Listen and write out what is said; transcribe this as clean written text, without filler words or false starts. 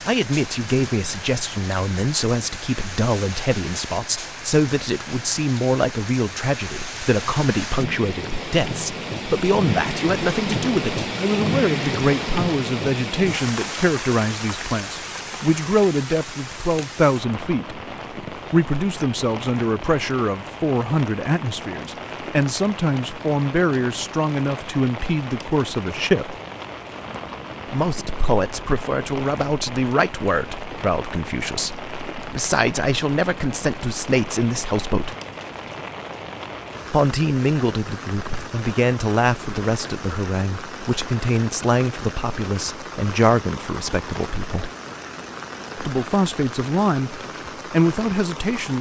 I admit you gave me a suggestion now and then so as to keep it dull and heavy in spots, so that it would seem more like a real tragedy than a comedy punctuated with deaths. But beyond that, you had nothing to do with it. I was aware of the great powers of vegetation that characterize these plants, which grow at a depth of 12,000 feet, reproduce themselves under a pressure of 400 atmospheres, and sometimes form barriers strong enough to impede the course of a ship. Most poets prefer to rub out the right word, growled Confucius. Besides, I shall never consent to slates in this houseboat. Fantine mingled in the group and began to laugh with the rest of the harangue, which contained slang for the populace and jargon for respectable people. Phosphates of lime, and without hesitation